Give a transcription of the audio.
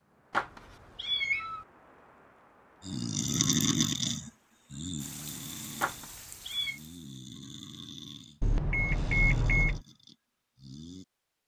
(no speech)